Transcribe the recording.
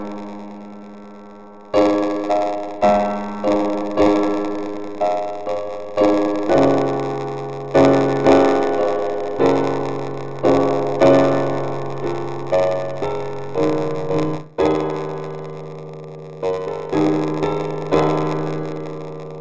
(no speech)